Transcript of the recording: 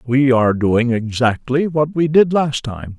We are doing exactly what we did last time.